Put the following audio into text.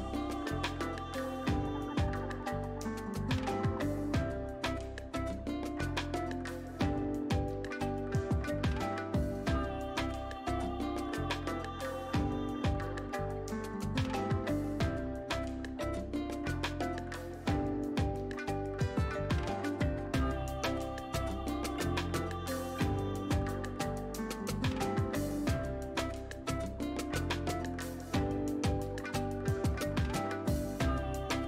(no speech)